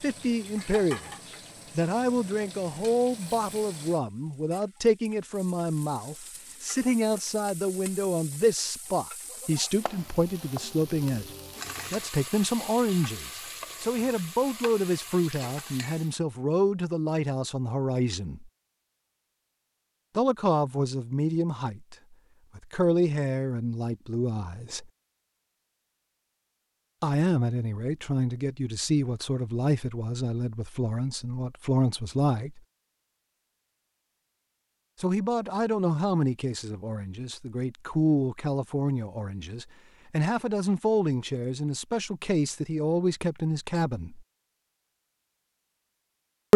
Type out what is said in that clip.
50 imperials, that I will drink a whole bottle of rum without taking it from my mouth, sitting outside the window on this spot. He stooped and pointed to the sloping edge. Let's take them some oranges. So he had a boatload of his fruit out and had himself rowed to the lighthouse on the horizon. Dólokhov was of medium height, with curly hair and light blue eyes. I am, at any rate, trying to get you to see what sort of life it was I led with Florence and what Florence was like. So he bought I don't know how many cases of oranges, the great cool California oranges, and 6 folding chairs in a special case that he always kept in his cabin.